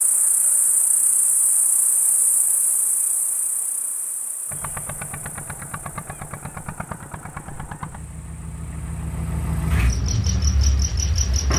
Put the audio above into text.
(no speech)